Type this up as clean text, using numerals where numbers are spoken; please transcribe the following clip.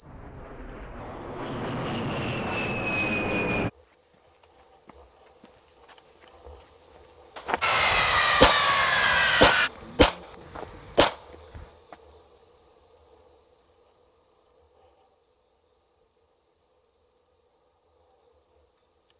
(no speech)